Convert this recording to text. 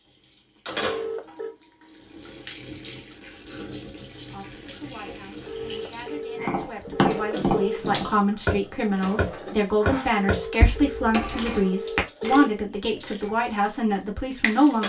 Opposite the White House, they were gathered in and swept by white police like common street criminals, their golden banners scarcely flung to the breeze. Wanda at the gates of the White House and that the police were no longer